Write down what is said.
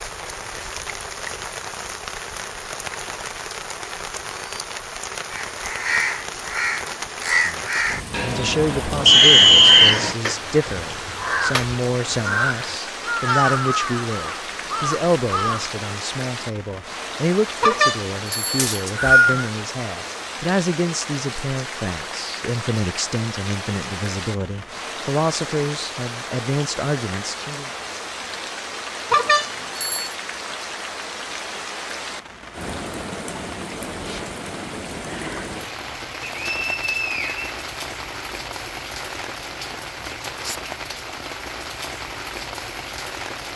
And to show the possibility of spaces differing, some more, some less, from that in which we live. His elbow rested on a small table, and he looked fixedly at his accuser without bending his head. But as against these apparent facts, infinite extent and infinite divisibility, philosophers had advanced arguments